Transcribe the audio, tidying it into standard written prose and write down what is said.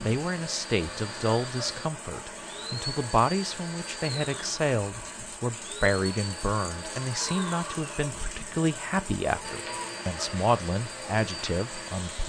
They were in a state of dull discomfort until the bodies from which they had exhaled were buried and burned, and they seemed not to have been particularly happy after. Hence Maudlin, adjective,